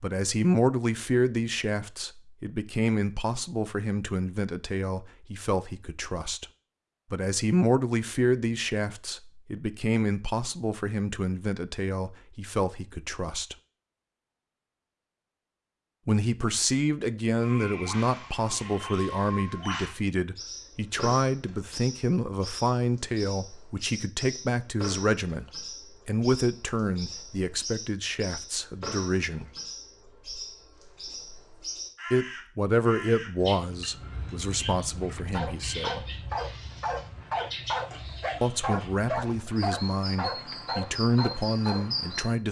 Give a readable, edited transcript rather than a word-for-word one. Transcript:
But as he mortally feared these shafts, it became impossible for him to invent a tale he felt he could trust. But as he mortally feared these shafts, it became impossible for him to invent a tale he felt he could trust. When he perceived again that it was not possible for the army to be defeated, he tried to bethink him of a fine tale which he could take back to his regiment, and with it turn the expected shafts of derision. It, whatever it was responsible for him, he said. Thoughts went rapidly through his mind. He turned upon them and tried to